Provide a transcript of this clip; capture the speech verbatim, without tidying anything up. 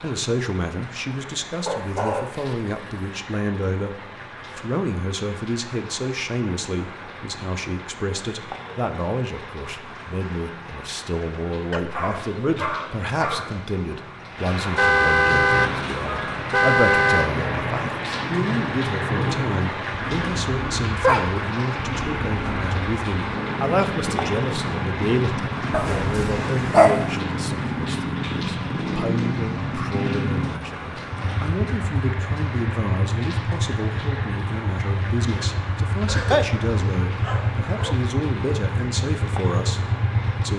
As a social matter, she was disgusted with her for following up the rich landowner, throwing herself at his head so shamelessly, is how she expressed it. That knowledge, of course, made me a still more light-hearted mood. Perhaps, it continued, glancing from one gentleman to the other, I'd better tell you all the facts. He remained with her for a time, then he sought some fellow in order to talk over the matter with him. I left Mister Jameson in the gale, and we were in direction to some mysteries, pounding, prolling, and measuring. I wonder if you would kindly advise, and if possible, help me in a matter of business. Suffice it that she does know. Perhaps it is all better and safer for us.